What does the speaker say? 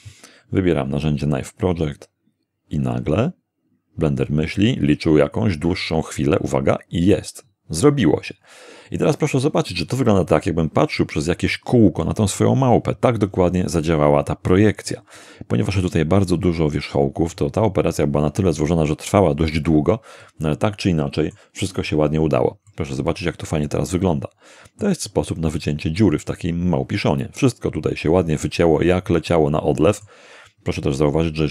Wybieram narzędzie Knife Project i nagle Blender myśli, liczył jakąś dłuższą chwilę, uwaga, i jest. Zrobiło się. I teraz proszę zobaczyć, że to wygląda tak, jakbym patrzył przez jakieś kółko na tą swoją małpę. Tak dokładnie zadziałała ta projekcja. Ponieważ tutaj bardzo dużo wierzchołków, to ta operacja była na tyle złożona, że trwała dość długo, no ale tak czy inaczej wszystko się ładnie udało. Proszę zobaczyć, jak to fajnie teraz wygląda. To jest sposób na wycięcie dziury w takim małpiszonie. Wszystko tutaj się ładnie wycięło, jak leciało na odlew. Proszę też zauważyć, że